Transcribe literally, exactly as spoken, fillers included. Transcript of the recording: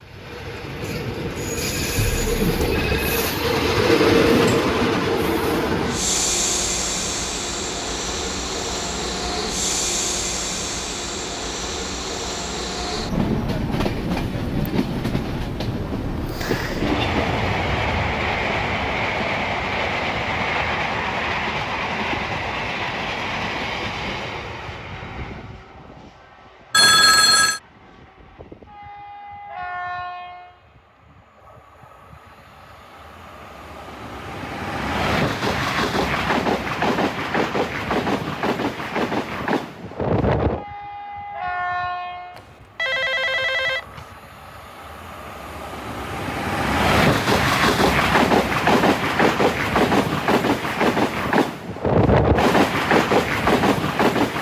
(no speech)